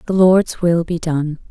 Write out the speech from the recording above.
The Lord's will be done.